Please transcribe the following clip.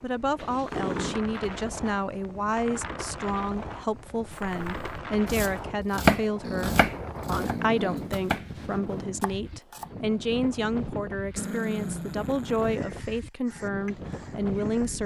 But above all else, she needed just now a wise, strong, helpful friend, and Derek had not failed her. I don't think, grumbled his mate, and Jane's young porter experienced the double joy of faith confirmed and willing service.